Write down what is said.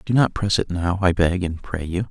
Do not press it now, I beg and pray you.